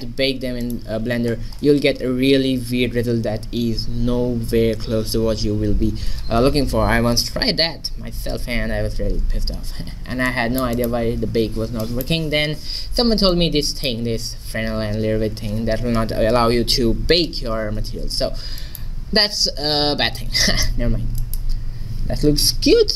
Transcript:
bake them in Blender, you'll get a really weird result that is nowhere close to what you will be looking for. I once tried that myself and I was really pissed off and I had no idea why the bake was not working. Then someone told me this Fresnel and Lervit thing that will not allow you to bake your materials, so that's a bad thing. Never mind, that looks cute.